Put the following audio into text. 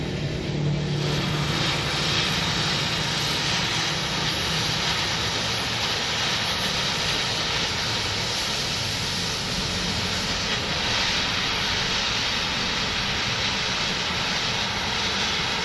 (no speech)